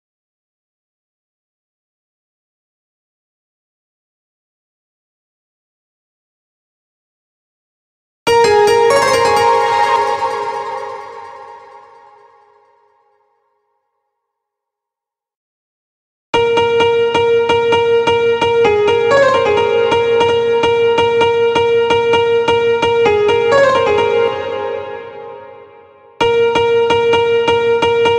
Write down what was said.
(no speech)